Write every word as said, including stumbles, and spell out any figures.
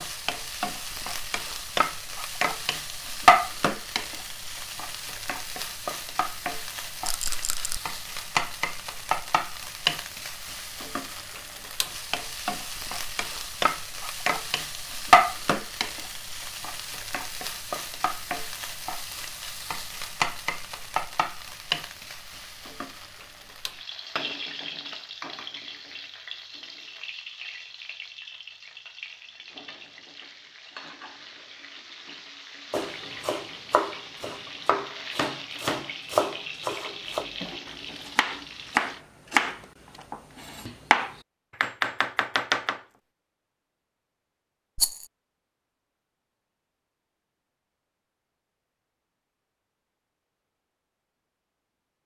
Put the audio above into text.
(no speech)